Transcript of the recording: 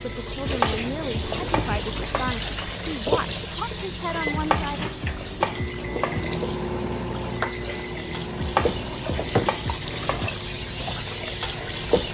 But the children were nearly petrified with astonishment. He watched, cocked his head on one side,